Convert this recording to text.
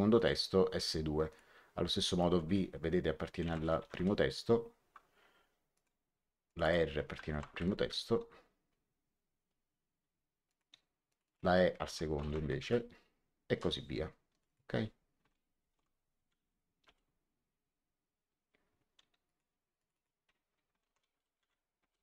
secondo testo S2. Allo stesso modo V, vedete, appartiene al primo testo, la R appartiene al primo testo, la E al secondo invece, e così via, ok?